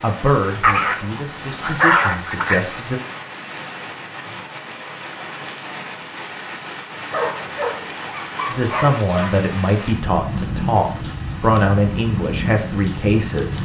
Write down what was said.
A bird whose sweetest disposition suggested the someone that it might be taught to talk. Pronoun in English has 3 cases.